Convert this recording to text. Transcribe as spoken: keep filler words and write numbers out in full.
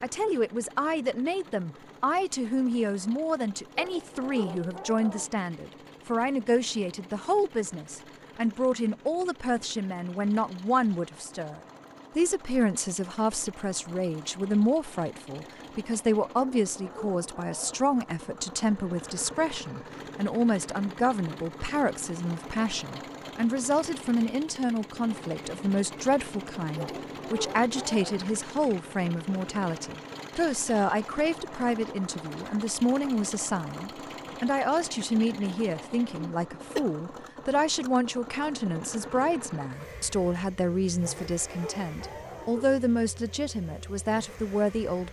I tell you, it was I that made them, I to whom he owes more than to any three who have joined the Standard. For I negotiated the whole business, and brought in all the Perthshire men when not one would have stirred. These appearances of half-suppressed rage were the more frightful because they were obviously caused by a strong effort to temper with discretion an almost ungovernable paroxysm of passion, and resulted from an internal conflict of the most dreadful kind, which agitated his whole frame of mortality. So, sir, I craved a private interview, and this morning was assigned, and I asked you to meet me here, thinking, like a fool, that I should want your countenance as bridesman. All had their reasons for discontent, although the most legitimate was that of the worthy old